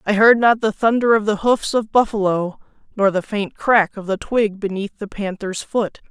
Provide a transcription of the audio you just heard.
I heard not the thunder of the hoofs of buffalo, nor the faint crack of the twig beneath the panther's foot.